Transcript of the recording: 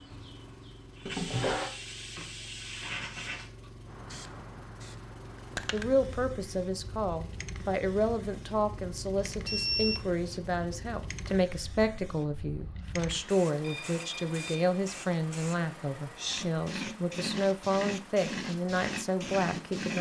The real purpose of his call, by irrelevant talk and solicitous inquiries about his health, to make a spectacle of you for a story with which to regale his friends and laugh over. Shells, with the snow falling thick and the night so black he could not